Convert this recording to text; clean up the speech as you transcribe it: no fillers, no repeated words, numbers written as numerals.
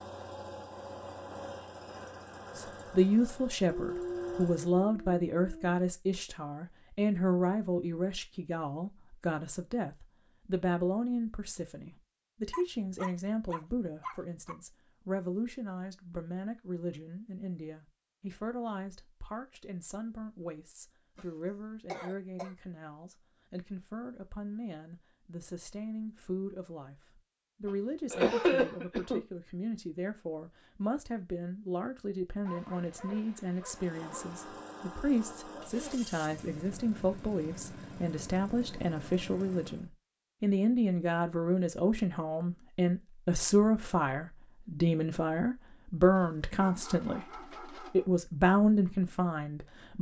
The youthful shepherd, who was loved by the earth goddess Ishtar and her rival Eresh ki gal, goddess of death, the Babylonian Persephone. The teachings and example of Buddha, for instance, revolutionized Brahmanic religion in India. He fertilized parched and sunburnt wastes through rivers and irrigating canals, and conferred upon man the sustaining food of life. The religious attitude of a particular community, therefore, must have been largely dependent on its needs and experiences. The priests systematized existing folk beliefs and established an official religion. In the Indian god Varuna's ocean home, an asura fire, demon fire, burned constantly. It was bound and confined